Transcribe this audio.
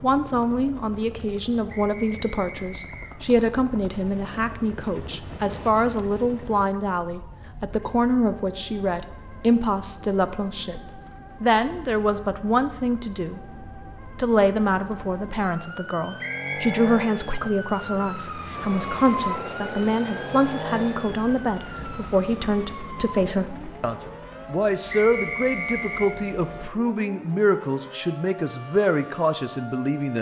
Once only, on the occasion of one of these departures, she had accompanied him in a hackney coach as far as a little blind alley, at the corner of which she read Impasse de la Planchette. Then there was but one thing to do, to lay the matter before the parents of the girl. She drew her hands quickly across her eyes, and was conscious that the man had flung his hat and coat on the bed before he turned to face her. Johnson. Why, sir, the great difficulty of proving miracles should make us very cautious in believing them.